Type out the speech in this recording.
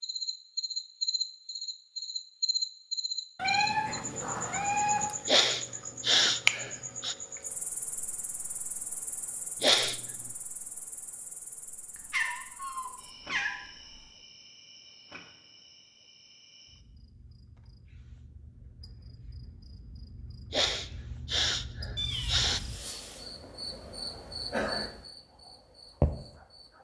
(no speech)